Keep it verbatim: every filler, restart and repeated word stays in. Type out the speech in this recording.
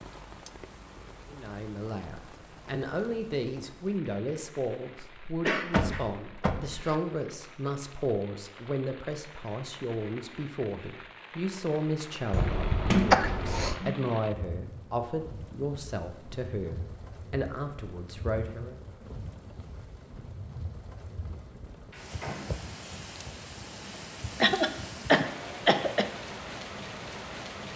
No, Malaya. And only these windowless walls would respond. The strongest must pause when the precipice yawns before him. You saw Miss Challoner once, admired her, offered yourself to her, and afterwards wrote her.